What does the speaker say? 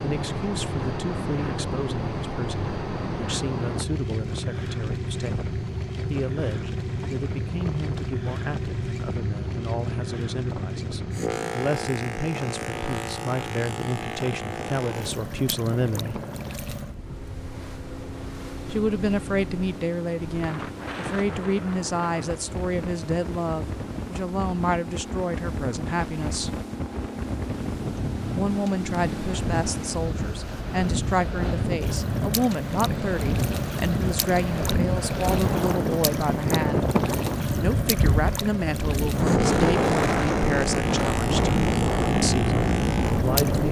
an excuse for the too free exposing of his person, which seemed unsuitable in a Secretary of State. He alleged that it became him to be more active than other men in all hazardous enterprises, lest his impatience for peace might bear the imputation of cowardice or pusillanimity. She would have been afraid to meet Déroulède again, afraid to read in his eyes that story of his dead love, which alone might have destroyed her present happiness. One woman tried to push past the soldiers and to strike her in the face, a woman, not 30, and who was dragging a pale, squalid little boy by the hand. No figure wrapped in a mantle will bring this day to Paris unchallenged. Caesar, blithely